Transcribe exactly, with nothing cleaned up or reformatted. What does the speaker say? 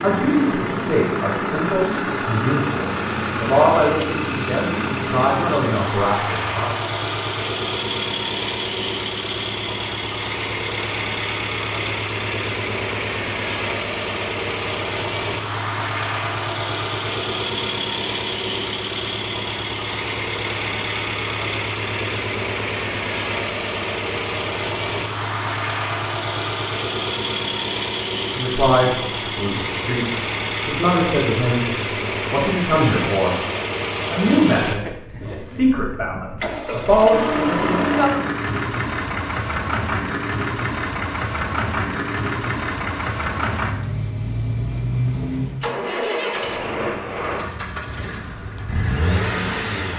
Our duties as a state are simple and useful, the law by which we condemn God showing off miraculous power. He replied, moving to the street. His mother said to him, "What did you come here for?" "A new method. It's a secret, Fallon. The bulb is nothing."